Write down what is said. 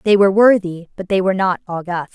They were worthy, but they were not august.